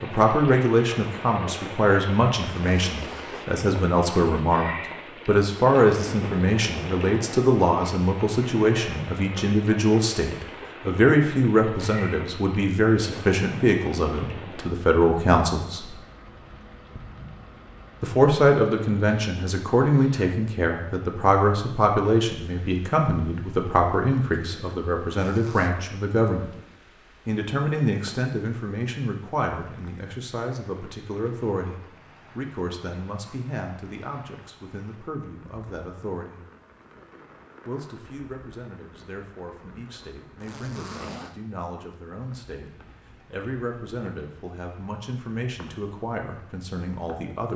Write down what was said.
The proper regulation of commerce requires much information, as has been elsewhere remarked. But as far as this information relates to the laws and local situation of each individual state, a very few representatives would be very sufficient vehicles of it to the federal councils. The foresight of the convention has accordingly taken care that the progress of population may be accompanied with a proper increase of the representative branch of the government. In determining the extent of information required in the exercise of a particular authority, recourse then must be had to the objects within the purview of that authority. Whilst a few representatives therefore from each state may bring with them a due knowledge of their own state, every representative will have much information to acquire concerning all the other